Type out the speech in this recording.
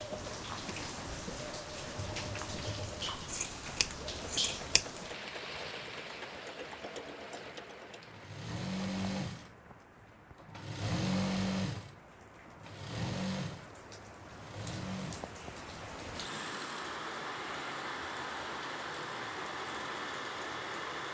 (no speech)